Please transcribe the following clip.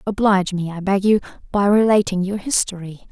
Oblige me, I beg you, by relating your history.